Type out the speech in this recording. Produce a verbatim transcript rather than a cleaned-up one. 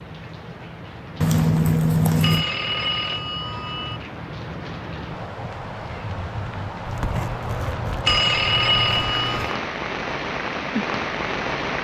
(no speech)